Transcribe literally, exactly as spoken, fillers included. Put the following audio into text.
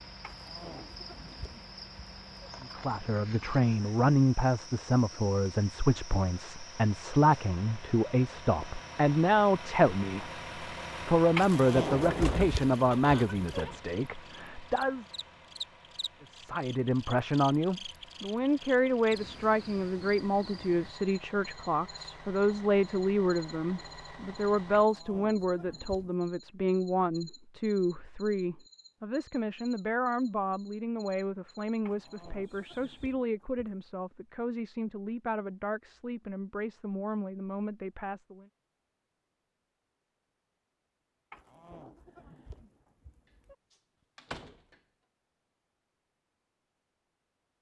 Clatter of the train running past the semaphores and switch points and slacking to a stop. And now tell me, for remember that the reputation of our magazine is at stake, does a decided impression on you? The wind carried away the striking of the great multitude of city church clocks, for those lay to leeward of them, but there were bells to windward that told them of its being one, two, three. Of this commission, the bare-armed Bob, leading the way with a flaming wisp of paper, so speedily acquitted himself that Cozy seemed to leap out of a dark sleep and embrace them warmly the moment they passed the window.